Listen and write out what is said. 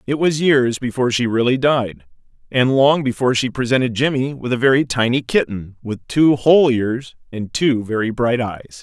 It was years before she really died, and long before she presented Jimmy with a very tiny kitten with 2 whole ears and 2 very bright eyes.